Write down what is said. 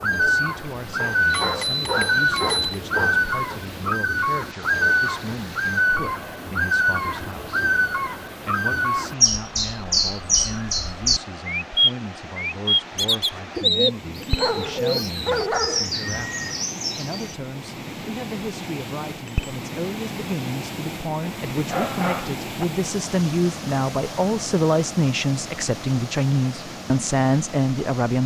and we see to our salvation some of the uses of which those parts of his moral character are at this moment being put in his Father's house. And what we see not now of all the ends and uses and employments of our Lord's glorified humanity, we shall indeed see hereafter. In other terms, we have the history of writing from its earliest beginnings to the point at which we connect it with the system used now by all civilized nations excepting the Chinese, and Sans and the Arabian